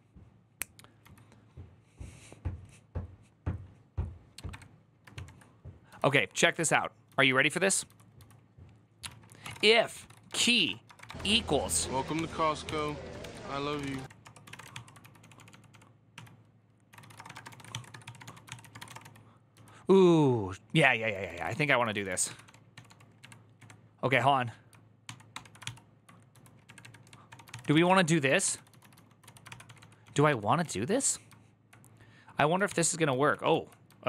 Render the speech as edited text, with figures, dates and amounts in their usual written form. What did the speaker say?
Okay, check this out. Are you ready for this? If key equals... Welcome to Costco. I love you. Ooh, yeah. I think I want to do this. Okay, hold on. Do we want to do this? Do I want to do this? I wonder if this is going to work. Oh,